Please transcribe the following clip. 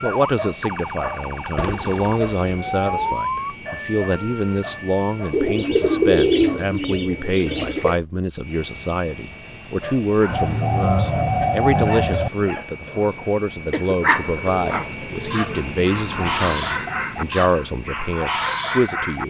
But what does it signify, Valentine, so long as I am satisfied? I feel that even this long and painful suspense is amply repaid by 5 minutes of your society, or 2 words from your lips. Every delicious fruit that the 4 quarters of the globe could provide was heaped in vases from China and jars from Japan. Who is it to you?